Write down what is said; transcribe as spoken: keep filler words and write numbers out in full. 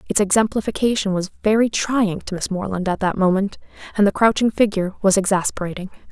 Its exemplification was very trying to Miss Moreland at that moment, and the crouching figure was exasperating.